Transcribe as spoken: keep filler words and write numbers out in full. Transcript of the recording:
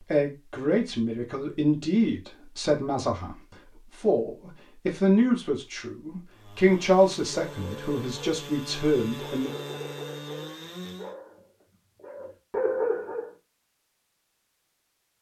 "A great miracle indeed," said Mazarin, "for, if the news was true, King Charles the Second, who has just returned and